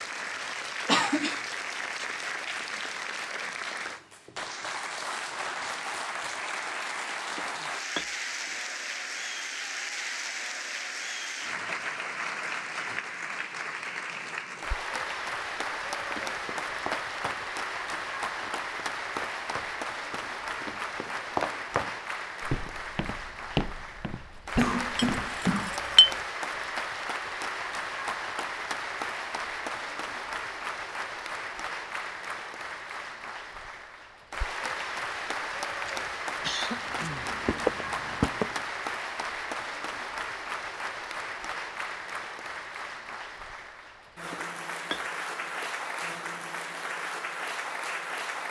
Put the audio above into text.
(no speech)